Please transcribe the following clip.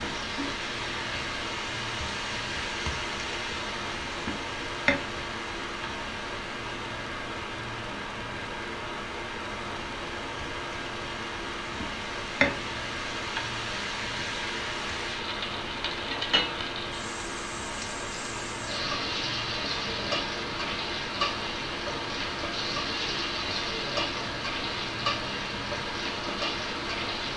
(no speech)